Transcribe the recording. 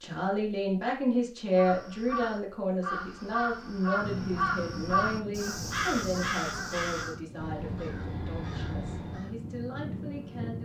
Charlie leaned back in his chair, drew down the corners of his mouth, nodded his head knowingly, and then transformed the desired effect of doggishness by his delightfully candid